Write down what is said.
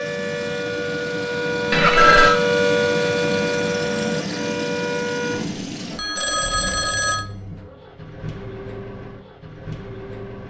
(no speech)